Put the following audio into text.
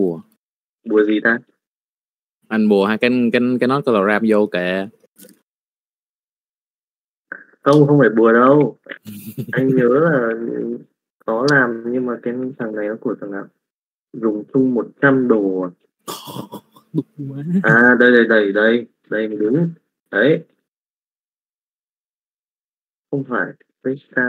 Bùa gì ta? Anh bùa hai cái nốt cái ram vô kìa. Không phải bùa đâu. Anh nhớ là có làm, nhưng mà cái thằng này nó của thằng nào dùng chung 100 đồ. À đây mình đứng đấy, không phải Vesta